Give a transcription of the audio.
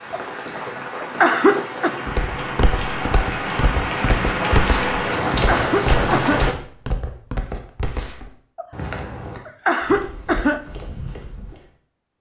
(no speech)